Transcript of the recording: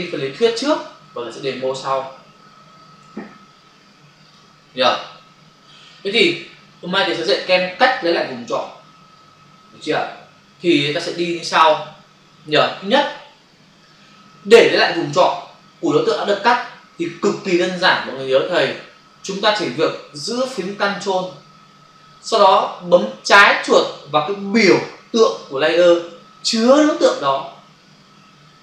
phần lý thuyết trước và sẽ demo sau. Thế thì hôm nay thì sẽ dạy kem cách lấy lại vùng trỏ, được chưa? Thì ta sẽ đi như sau. Thứ nhất, để lấy lại vùng trỏ của đối tượng đã được cắt thì cực kỳ đơn giản, mọi người nhớ thầy. Chúng ta chỉ việc giữ phím Ctrl, sau đó bấm trái chuột vào cái biểu tượng của layer chứa đối tượng đó.